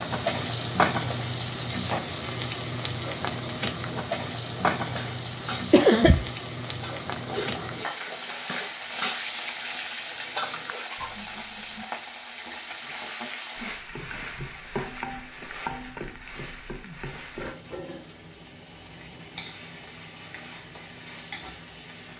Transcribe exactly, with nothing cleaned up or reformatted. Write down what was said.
(no speech)